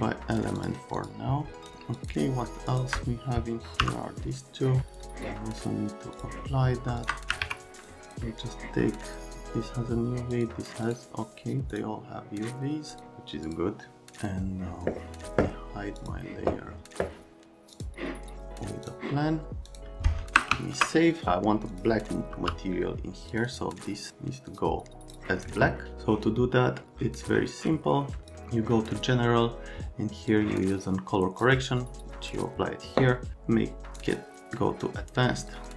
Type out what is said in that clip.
by element for now. Okay, what else we have in here are these two. I also need to apply that. We'll just take, this has a UV, this has, okay, they all have UVs, which is good. And now I hide my layer with the plan. We save. I want a black material in here, so this needs to go as black. So to do that, it's very simple. You go to general, and here you use on color correction, which you apply it here. Make it go to advanced,